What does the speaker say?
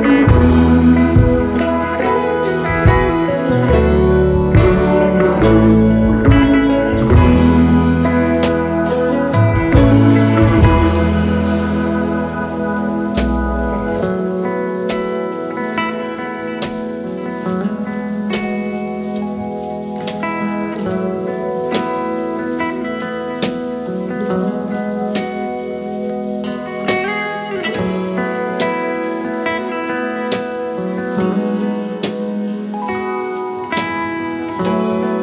(no speech)